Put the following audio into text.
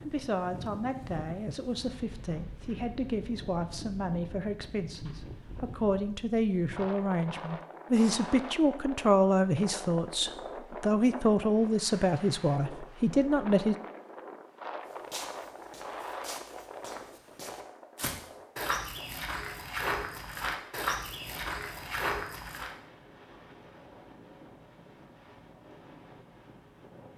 Besides, on that day, as it was the 15th, he had to give his wife some money for her expenses, according to their usual arrangement. With his habitual control over his thoughts, though he thought all this about his wife, he did not let his...